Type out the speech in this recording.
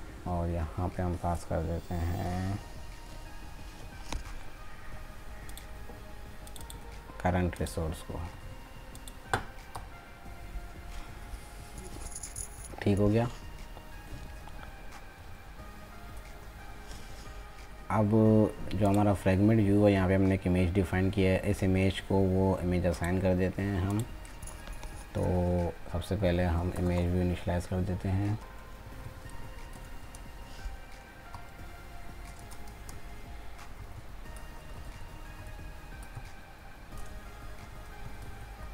और यहाँ पे हम पास कर देते हैं करंट रिसोर्स को। ठीक हो गया। अब जो हमारा फ्रेगमेंट व्यू है, यहाँ पे हमने एक इमेज डिफाइन किया है। इस इमेज को वो इमेज असाइन कर देते हैं हम। तो सबसे पहले हम इमेज व्यू इनिशियलाइज कर देते हैं।